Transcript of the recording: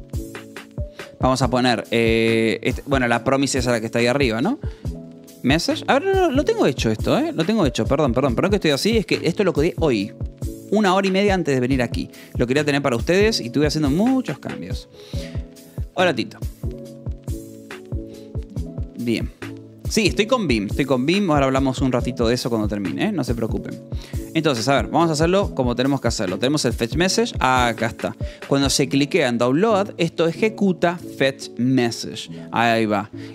Vamos a poner... bueno, la promise es la que está ahí arriba, ¿no? Message. A ver, no, lo tengo hecho esto, ¿eh? Lo tengo hecho, perdón que estoy así. Es que esto lo codé hoy. 1 hora y media antes de venir aquí. Lo quería tener para ustedes y estuve haciendo muchos cambios. Hola, Tito. Bien. Sí, estoy con Vim. Ahora hablamos un ratito de eso cuando termine, ¿eh? No se preocupen. Entonces, a ver, vamos a hacerlo como tenemos que hacerlo. Tenemos el fetch message. Acá está. Cuando se cliquea en download, esto ejecuta fetch message. Ahí va.